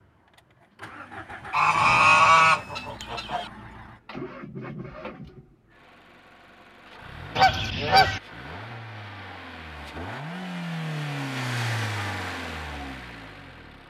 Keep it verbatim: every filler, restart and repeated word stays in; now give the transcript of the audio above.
(no speech)